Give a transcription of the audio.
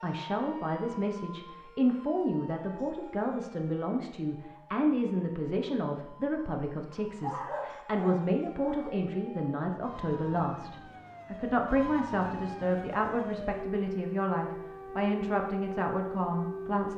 I shall, by this message, inform you that the Port of Galveston belongs to and is in the possession of the Republic of Texas, and was made a port of entry the 9th October last. I could not bring myself to disturb the outward respectability of your life by interrupting its outward calm. Glance